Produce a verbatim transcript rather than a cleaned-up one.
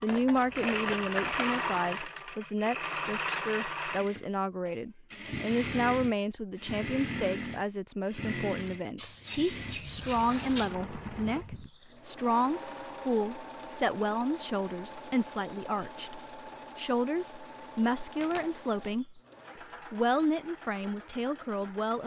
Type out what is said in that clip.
The Newmarket meeting in eighteen oh five was the next fixture that was inaugurated, and this now remains with the Champion Stakes as its most important event. Teeth strong and level, neck strong, full, set well on the shoulders, and slightly arched. Shoulders muscular and sloping, well knit in frame with tail curled well